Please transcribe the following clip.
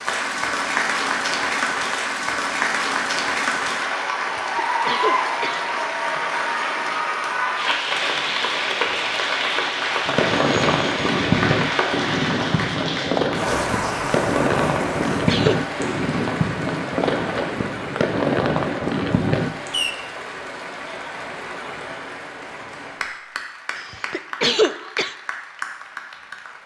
(no speech)